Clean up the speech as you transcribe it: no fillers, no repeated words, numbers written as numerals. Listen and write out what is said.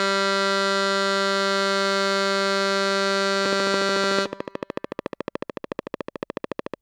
(no speech)